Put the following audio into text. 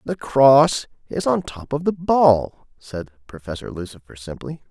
"The cross is on top of the ball," said Professor Lucifer simply.